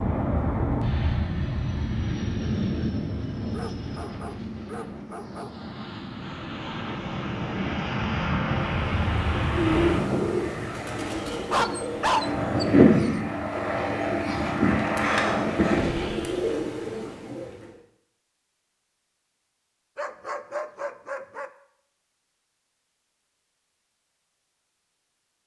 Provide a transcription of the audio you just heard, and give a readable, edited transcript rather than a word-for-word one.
(no speech)